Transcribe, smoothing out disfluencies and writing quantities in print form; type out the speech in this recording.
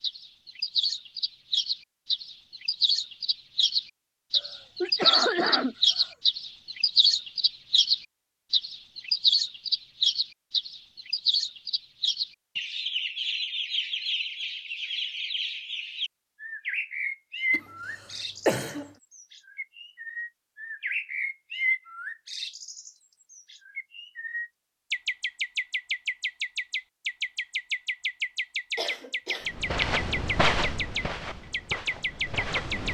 (no speech)